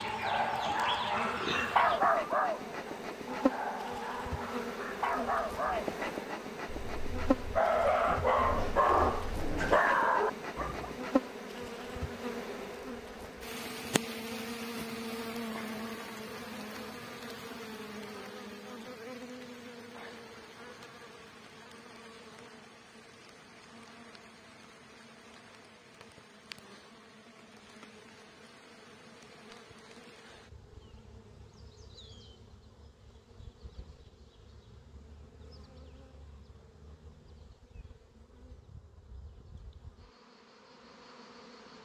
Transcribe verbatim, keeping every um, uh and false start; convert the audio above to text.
(no speech)